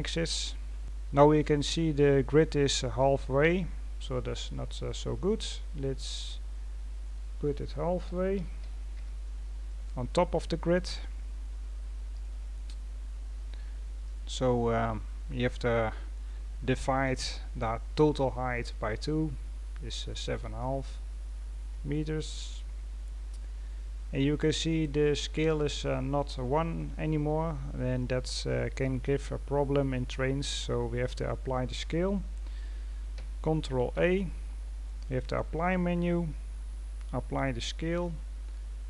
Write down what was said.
axis. Now we can see the grid is halfway, so that's not so good. Let's put it halfway on top of the grid. So you have to divide that total height by 2, is 7.5 meters. And you can see the scale is not 1 anymore, and that can give a problem in trains, so we have to apply the scale. Ctrl A, we have the apply menu, apply the scale,